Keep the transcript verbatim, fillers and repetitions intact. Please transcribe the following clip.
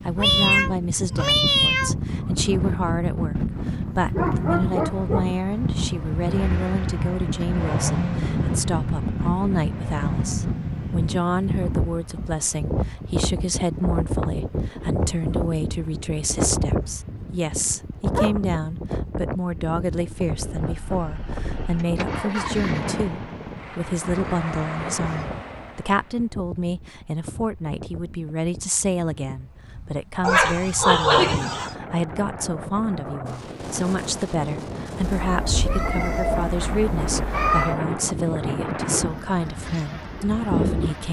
I went round by Missus Davenport's, and she were hard at work. But the minute I told my errand, she were ready and willing to go to Jane Wilson and stop up all night with Alice. When John heard the words of blessing, he shook his head mournfully and turned away to retrace his steps. Yes, he came down, but more doggedly fierce than before, and made up for his journey too, with his little bundle on his arm. The captain told me in a fortnight he would be ready to sail again, but it comes very suddenly. I had got so fond of you all, so much the better, and perhaps she could cover her father's rudeness by her own civility to so kind a friend. Not often he came.